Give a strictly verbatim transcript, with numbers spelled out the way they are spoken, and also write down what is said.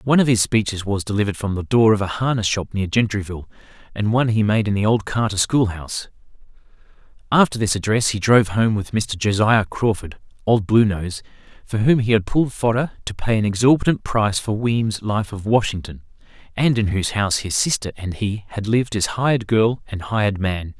One of his speeches was delivered from the door of a harness shop near Gentryville, and one he made in the old Carter schoolhouse. After this address, he drove home with Mister Josiah Crawford, Old Bluenose, for whom he had pulled fodder to pay an exorbitant price for Weems' Life of Washington, and in whose house his sister and he had lived as hired girl and hired man.